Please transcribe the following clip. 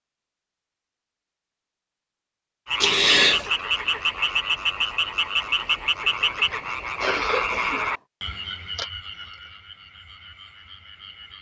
(no speech)